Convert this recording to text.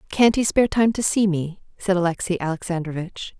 "Can't he spare time to see me?" said Alexey Alexandrovitch.